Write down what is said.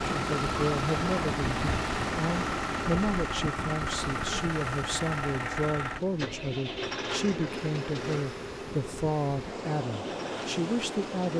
have never been on the moment she fancied she and her son were drawn toward each other, she became to her the frog Adam. She wished the adder